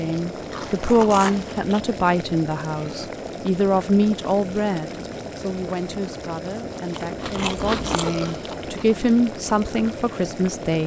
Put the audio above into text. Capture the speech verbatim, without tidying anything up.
The poor one had not a bite in the house, either of meat or bread, so he went to his brother and begged him in God's name to give him something for Christmas day.